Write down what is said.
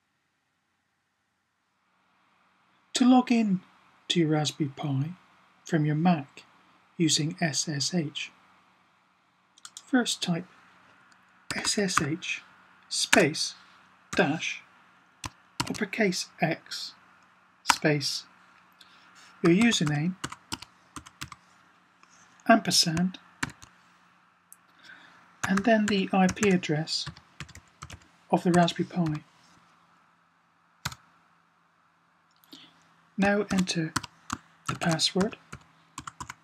To log in to your Raspberry Pi from your Mac using SSH, first type SSH space dash uppercase X space your username ampersand and then the IP address of the Raspberry Pi. Now enter the password